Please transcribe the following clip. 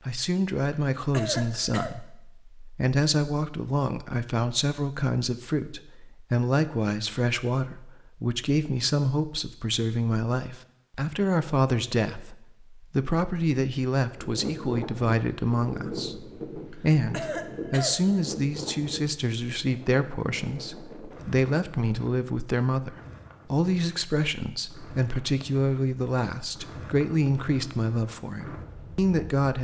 I soon dried my clothes in the sun, and as I walked along I found several kinds of fruit, and likewise fresh water, which gave me some hopes of preserving my life. After our father's death, the property that he left was equally divided among us, and as soon as these 2 sisters received their portions, they left me to live with their mother. All these expressions, and particularly the last, greatly increased my love for him. Seeing that God